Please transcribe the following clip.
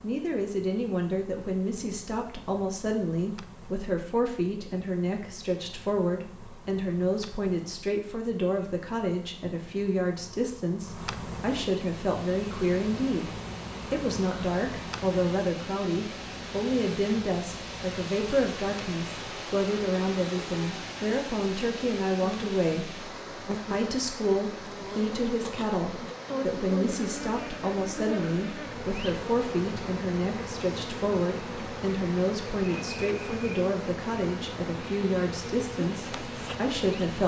Neither is it any wonder that when Missy stopped almost suddenly, with her forefeet and her neck stretched forward, and her nose pointed straight for the door of the cottage at a few yards' distance, I should have felt very queer indeed. It was not dark, although rather cloudy, only a dim dusk, like a vapour of darkness, floated around everything. Whereupon Turkey and I walked away, I to school, he to his cattle. But when Missy stopped almost suddenly, with her forefeet and her neck stretched forward, and her nose pointed straight for the door of the cottage at a few yards' distance, I should have felt